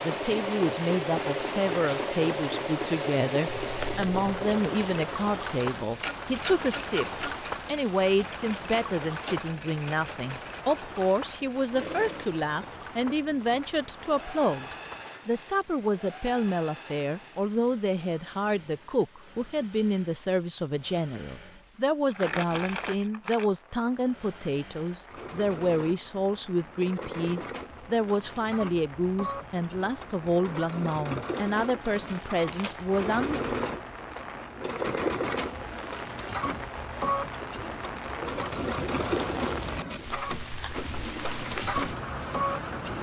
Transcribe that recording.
The table was made up of several tables put together, among them even a card table. He took a sip. Anyway, it seemed better than sitting doing nothing. Of course, he was the first to laugh and even ventured to applaud. The supper was a pell-mell affair, although they had hired the cook, who had been in the service of a general. There was the galantine, there was tongue and potatoes, there were rissoles with green peas, there was finally a goose, and last of all, blancmange. Another person present was understood.